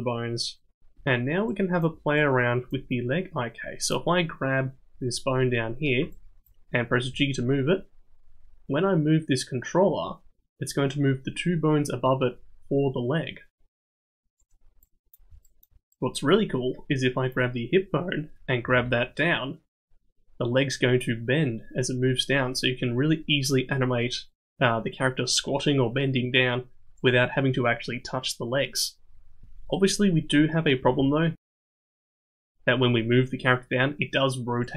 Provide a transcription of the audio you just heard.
bones. And now we can have a play around with the leg IK. So if I grab this bone down here and press G to move it, when I move this controller, it's going to move the 2 bones above it for the leg. What's really cool is if I grab the hip bone and grab that down, the leg's going to bend as it moves down, so you can really easily animate the character squatting or bending down without having to actually touch the legs. Obviously we do have a problem though, that when we move the character down, it does rotate